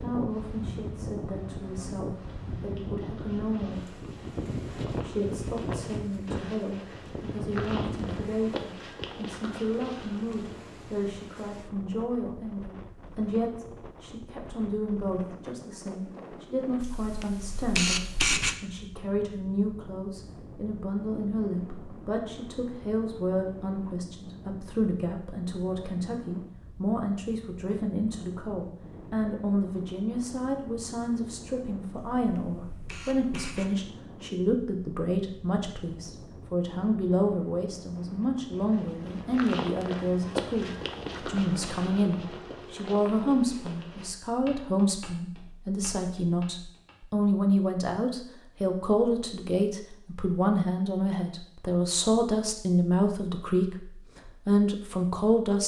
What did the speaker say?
How often she had said that to herself, but it would happen no more. She had stopped saying it to Harold because he loved and forgave her and seemed to love the mood, whether she cried from joy or anger. And yet she kept on doing both just the same. She did not quite understand it, and she carried her new clothes in a bundle in her lap. But she took Hale's word unquestioned. Up through the Gap and toward Kentucky, more entries were driven into the coal, and on the Virginia side were signs of stripping for iron ore. When it was finished, she looked at the braid, much pleased, for it hung below her waist and was much longer than any of the other girls at school. June was coming in. She wore her homespun, a scarlet homespun, and a Psyche knot. Only when he went out, Hale called her to the gate and put one hand on her head. There was sawdust in the mouth of the creek, and from coal dust